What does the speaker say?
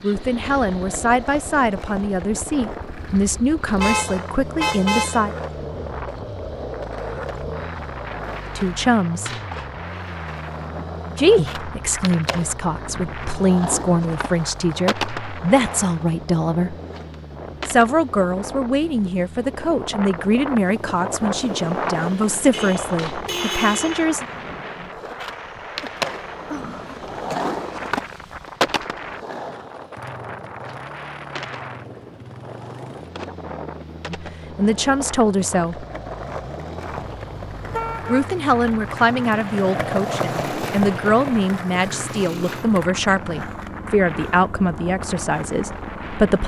Ruth and Helen were side by side upon the other seat, and this newcomer slid quickly in beside 2 chums. "Gee," exclaimed Miss Cox with plain scorn of the French teacher, "that's all right, Dolliver." Several girls were waiting here for the coach, and they greeted Mary Cox when she jumped down vociferously. The passengers and the chums told her so. Ruth and Helen were climbing out of the old coach now, and the girl named Madge Steele looked them over sharply, fear of the outcome of the exercises, but the